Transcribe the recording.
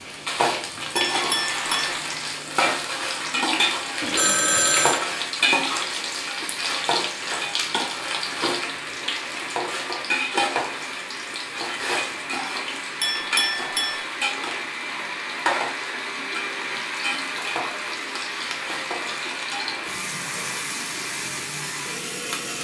(no speech)